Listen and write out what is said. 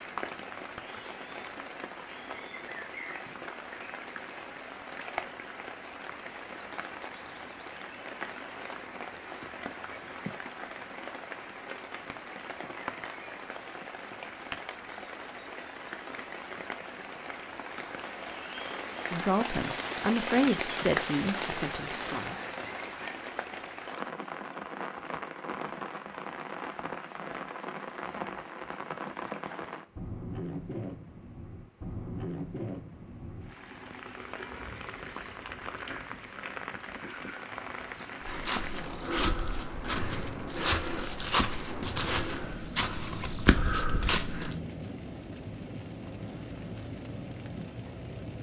Zoltan, I'm afraid, said he, attempting to smile.